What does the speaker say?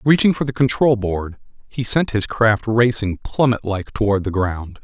Reaching for the control board, he sent his craft racing plummet-like toward the ground.